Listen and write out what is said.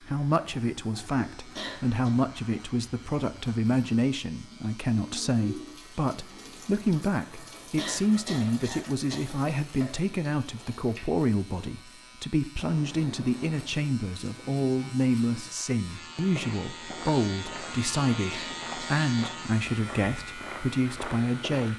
How much of it was fact, and how much of it was the product of imagination, I cannot say, but, looking back, it seems to me that it was as if I had been taken out of the corporeal body, to be plunged into the inner chambers of all nameless sin, usual, bold, decided, and, I should have guessed, produced by a J.